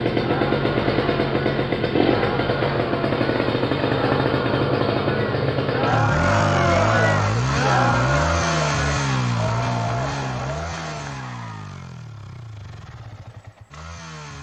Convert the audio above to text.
(no speech)